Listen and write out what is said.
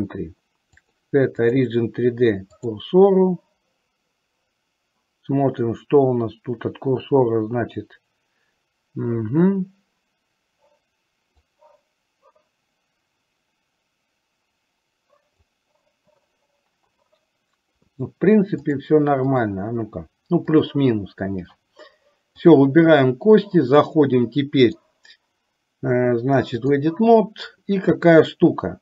Это Origin 3D к курсору. Смотрим, что у нас тут от курсора, значит. В принципе, все нормально. А ну-ка. Ну, плюс-минус, конечно. Все, убираем кости. Заходим теперь, значит, в Edit Mode. И какая штука.